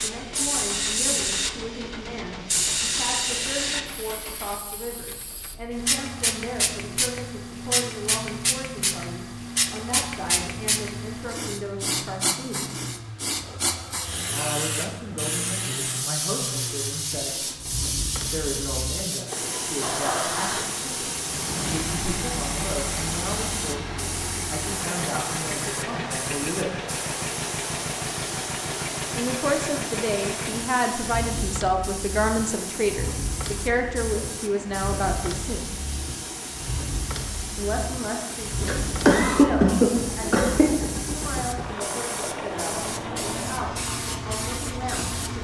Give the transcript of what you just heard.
The next morning, the Millions, who was in command, detached the 30th force across the river, and encamped them there for the purpose of supporting the Roman forces party on that side and of disrupting those in Carthage. We've got some golden messages. My husband didn't say there is no end to that happening. You come on earth, and now the forces, I just found out when they come, where we live. In the course of the day, he had provided himself with the garments of a trader, the character which he was now about to assume. Less and less he and 2 miles from the